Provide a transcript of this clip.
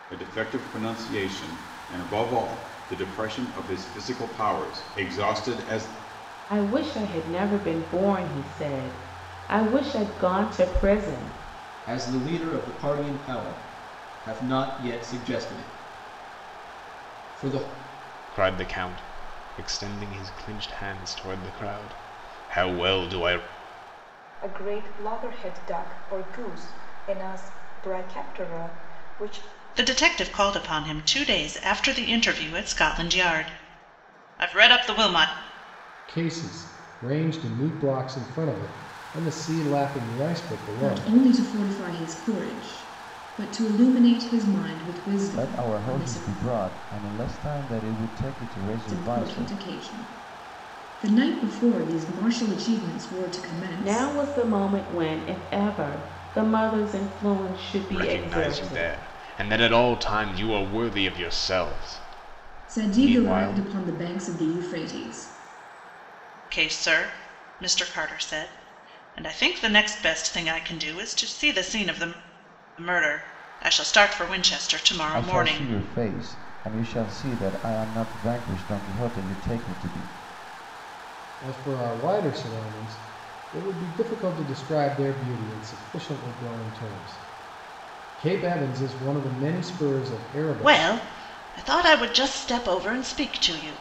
a defective pronunciation, and above all, the depression of his physical powers, exhausted as... I wish I had never been born, he said. I wish I'd gone to prison. As the leader of the party in power, have not yet suggested it. For the... cried the Count, extending his clenched hands toward the crowd. How well do I... A great loggerhead duck or goose in us Brachyptera, which... The detective called upon him 2 days after the interview at Scotland Yard. I've read up the Wilmot. Cases, ranged in neat blocks in front of it, and the sea lapping the iceberg below. Not only to fortify his courage, but to illuminate his mind with wisdom. Let our horses be brought, and in less time than it would take you to raise your important occasion. The night before these martial achievements were to commence. Now was the moment when, if ever, the mother's influence should be exerted. There, and that at all times you are worthy of yourselves. Zadig arrived upon the banks of the Euphrates. Case, sir, Mr. Carter said, and I think the next best thing I can do is to see the scene of the murder. I shall start for Winchester tomorrow morning. I shall see your face, and you shall see that I am not the vanquished Don Quixote you take me to be. As for our wider surroundings, it would be difficult to describe their beauty in sufficiently glowing terms. Cape Evans is one of the many spurs of Erebus. Well, I thought I would just step over and speak to you.